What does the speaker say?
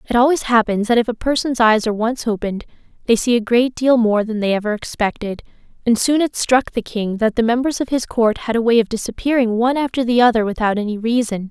It always happens that if a person's eyes are once opened, they see a great deal more than they ever expected, and soon it struck the king that the members of his court had a way of disappearing one after the other without any reason.